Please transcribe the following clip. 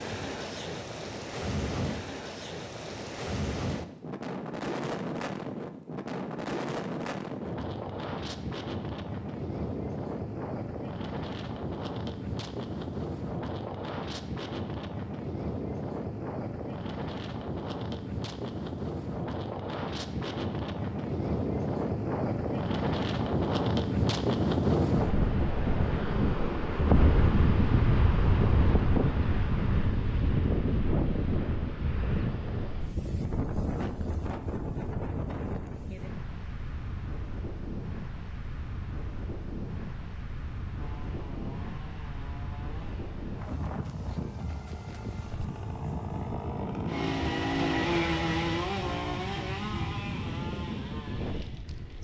(no speech)